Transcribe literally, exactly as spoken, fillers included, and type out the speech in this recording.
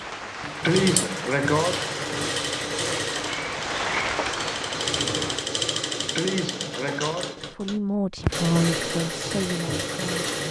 Please record. Please record. Fully mortified for cellular